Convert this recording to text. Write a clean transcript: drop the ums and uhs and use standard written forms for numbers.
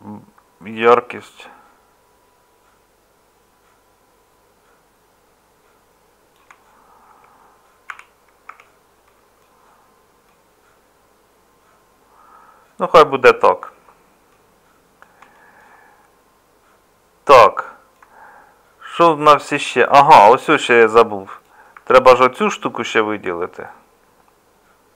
яркость. Ну, хай буде так. Так. Що в нас ще? Ага, ось ще я забув. Треба ж оцю штуку ще виділити.